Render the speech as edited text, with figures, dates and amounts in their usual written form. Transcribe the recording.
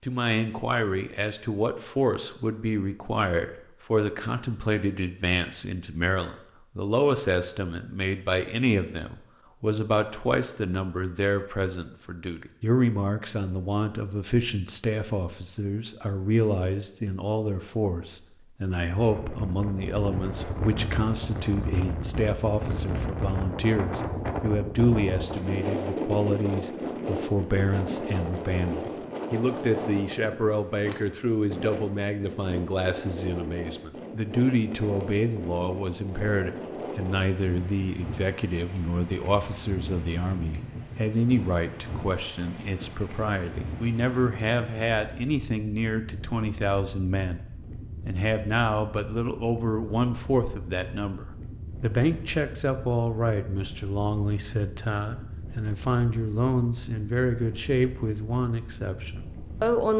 to my inquiry as to what force would be required for the contemplated advance into Maryland. The lowest estimate made by any of them was about twice the number there present for duty. Your remarks on the want of efficient staff officers are realized in all their force, and I hope among the elements which constitute a staff officer for volunteers, you have duly estimated the qualities of forbearance and urbanity. He looked at the chaparral banker through his double magnifying glasses in amazement. The duty to obey the law was imperative, and neither the executive nor the officers of the Army had any right to question its propriety. We never have had anything near to 20,000 men, and have now but little over 1/4 of that number. The bank checks up all right, Mr. Longley, said Todd, and I find your loans in very good shape with one exception. On